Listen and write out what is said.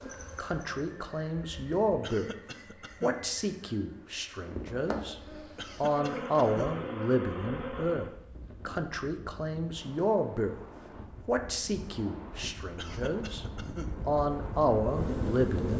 country claims your good? What seek you, strangers, on our Libyan earth? Country claims your birth. What seek you, strangers, on our Libyan